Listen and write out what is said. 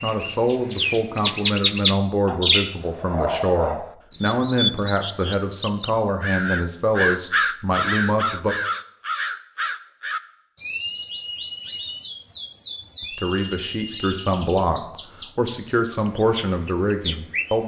Not a soul of the full complement of men on board were visible from the shore. Now and then perhaps the head of some taller hand than his fellows might loom up above to reeve the sheets through some block, or secure some portion of the rigging.